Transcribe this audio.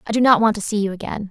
I do not want to see you again.